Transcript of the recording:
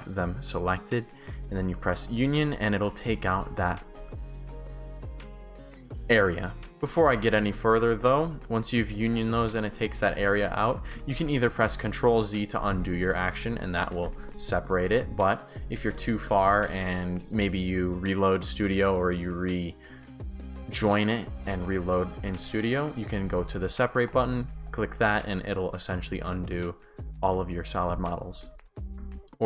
them selected, and then you press Union and it'll take out that area. Before I get any further though, once you've union those and it takes that area out, you can either press Ctrl-Z to undo your action and that will separate it, but if you're too far and maybe you reload Studio or you rejoin it and reload in Studio, you can go to the separate button, click that, and it'll essentially undo all of your solid models.